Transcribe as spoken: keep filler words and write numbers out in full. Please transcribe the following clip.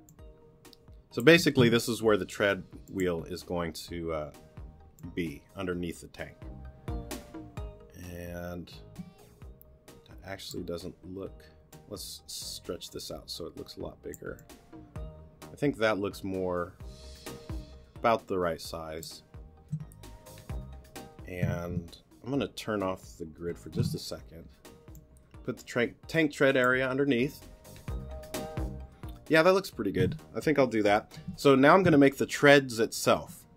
So basically this is where the tread wheel is going to uh, be, underneath the tank. And that actually doesn't look, let's stretch this out so it looks a lot bigger. I think that looks more about the right size. And I'm going to turn off the grid for just a second. Put the tank tread area underneath. Yeah, that looks pretty good. I think I'll do that. So now I'm going to make the treads itself.